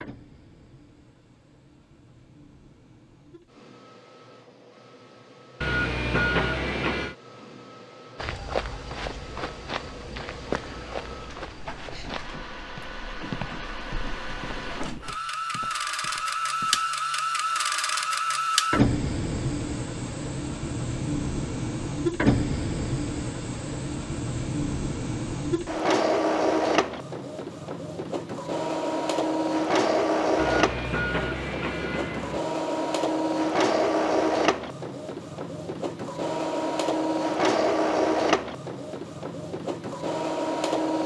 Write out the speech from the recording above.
(no speech)